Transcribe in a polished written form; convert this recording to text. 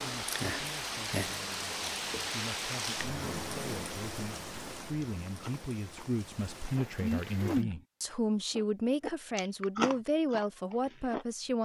freely and deeply its roots must penetrate our inner being. Whom she would make her friends would know very well for what purpose she